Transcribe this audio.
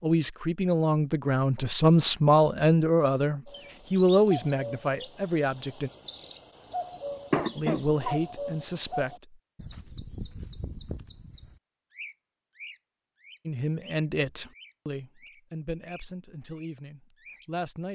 always creeping along the ground to some small end or other. He will always magnify every object and will hate and suspect him and it, and been absent until evening. Last night